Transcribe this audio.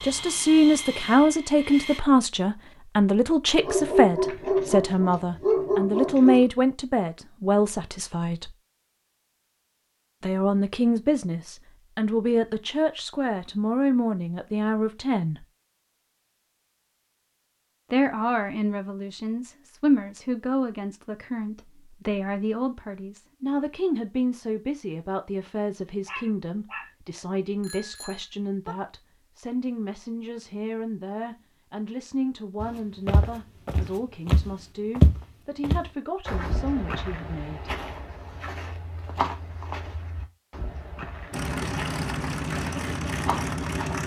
"Just as soon as the cows are taken to the pasture and the little chicks are fed," said her mother, and the little maid went to bed, well satisfied. "They are on the king's business, and will be at the church square tomorrow morning at the hour of 10. There are, in revolutions, swimmers who go against the current. They are the old parties. Now the king had been so busy about the affairs of his kingdom, deciding this question and that, sending messengers here and there, and listening to one and another, as all kings must do, that he had forgotten the song which he had made.